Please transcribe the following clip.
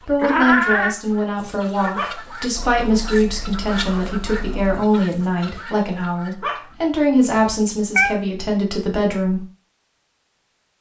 Burl undressed and went out for a walk, despite Miss Greaves' contention that he took the air only at night, like an owl, and during his absence Mrs. Kebby attended to the bedroom.